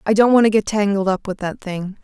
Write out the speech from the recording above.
I don't want to get tangled up with that thing.